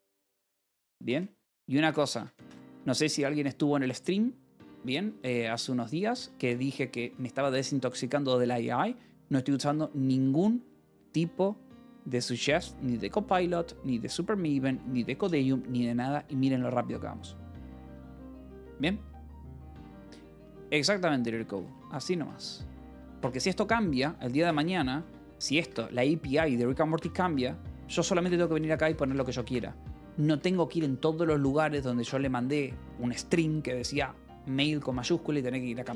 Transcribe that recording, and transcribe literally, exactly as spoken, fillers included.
Bien. Y una cosa, no sé si alguien estuvo en el stream, bien, eh, hace unos días, que dije que me estaba desintoxicando del A I. No estoy usando ningún tipo de Suggest, ni de Copilot, ni de SuperMaven, ni de Codeium, ni de nada. Y miren lo rápido que vamos. Bien. Exactamente, Lircode. Así nomás. Porque si esto cambia, el día de mañana, si esto, la A P I de Rick and Morty cambia, yo solamente tengo que venir acá y poner lo que yo quiera. No tengo que ir en todos los lugares donde yo le mandé un string que decía mail con mayúscula y tener que ir a cambiar.